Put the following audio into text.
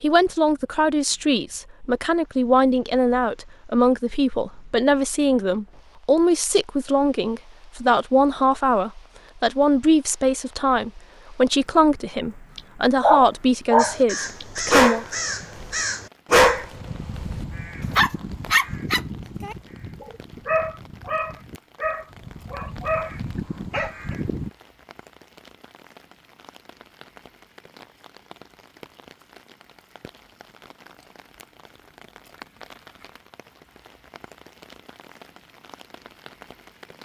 He went along the crowded streets, mechanically winding in and out among the people, but never seeing them, almost sick with longing for that 1/2 hour, that one brief space of time, when she clung to him, and her heart beat against his, to come on.